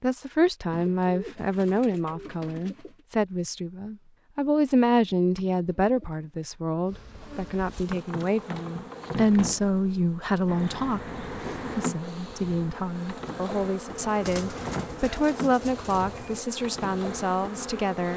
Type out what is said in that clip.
"That's the first time I've ever known him off color," said Wistuba. "I've always imagined he had the better part of this world that could not be taken away from him." "And so you had a long talk," he said to gain time. Wholly subsided, but towards 11 o'clock the sisters found themselves together